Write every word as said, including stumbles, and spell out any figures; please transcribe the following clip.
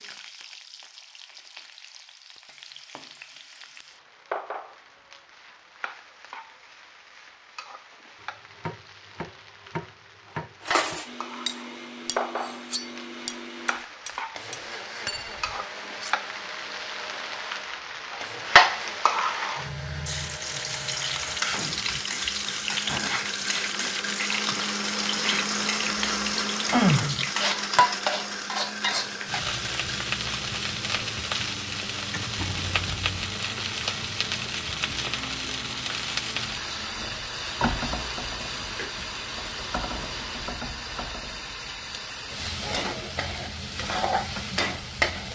(no speech)